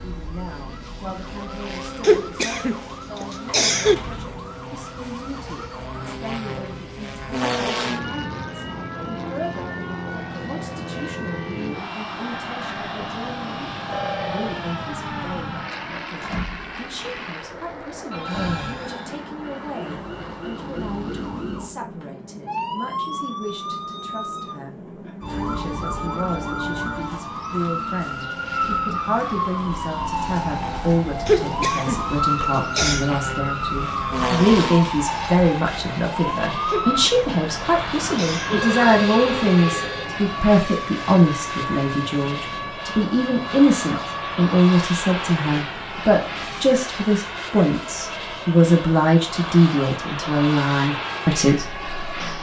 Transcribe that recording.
Even now, while the campaign is still in the constitutional review and imitation of the German really increasing very much in the But she was quite possible to have taken you away and to allow you to be separated, much as he wished to trust her. Anxious as he was that she should be his real friend, he could hardly bring himself to tell her all that had taken place at Britton Park during the last day or two. I really think he's very much in love with her, and she behaves quite peaceably. It desired of all things to be perfectly honest with Lady George, to be even innocent in all that he said to her, but just for this once he was obliged to deviate into a lie.